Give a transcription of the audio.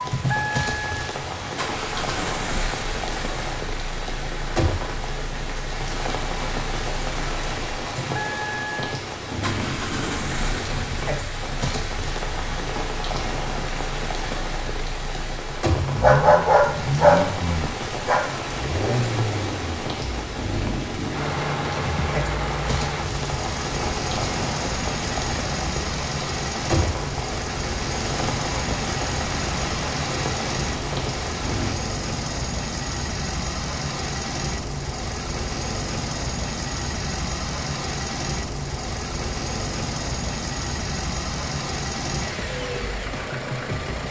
(no speech)